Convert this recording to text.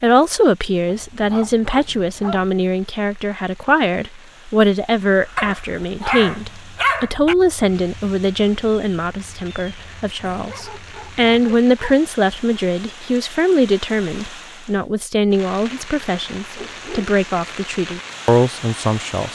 It also appears that his impetuous and domineering character had acquired, what it ever after maintained, a total ascendant over the gentle and modest temper of Charles. And when the prince left Madrid, he was firmly determined, notwithstanding all his professions, to break off the treaty. Corals and some shells.